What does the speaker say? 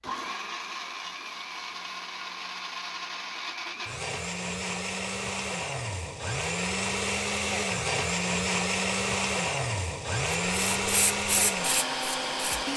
(no speech)